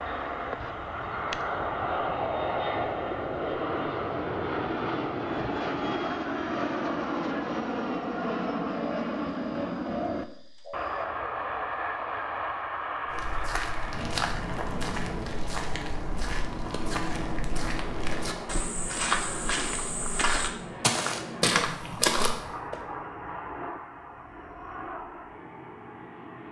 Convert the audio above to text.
(no speech)